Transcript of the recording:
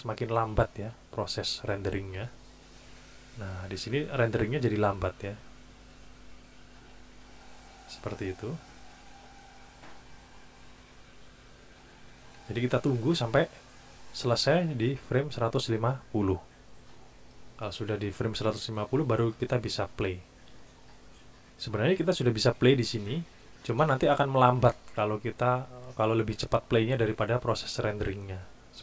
semakin lambat ya proses renderingnya. Nah, di sini renderingnya jadi lambat ya. Seperti itu. Jadi kita tunggu sampai selesai di frame 150. Kalau sudah di frame 150 baru kita bisa play. Sebenarnya kita sudah bisa play di sini, cuman nanti akan melambat kalau lebih cepat playnya daripada proses renderingnya.